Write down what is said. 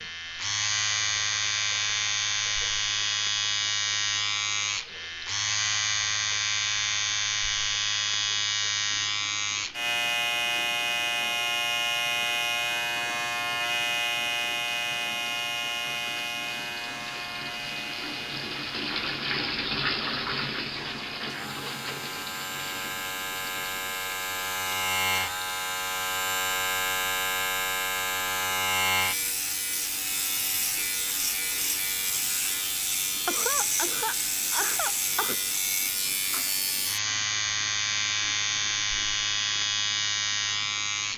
(no speech)